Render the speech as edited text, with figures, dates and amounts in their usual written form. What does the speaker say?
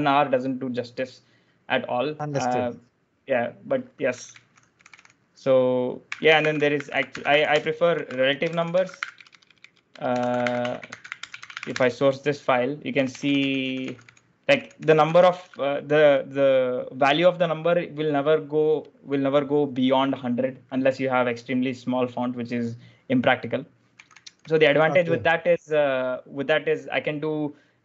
hour doesn't do justice at all. Understood. Yeah, but yes. So yeah, and then there is actually I prefer relative numbers. If I source this file, you can see like the number of the value of the number will never go beyond 100 unless you have extremely small font, which is impractical. So the advantage with that is I can do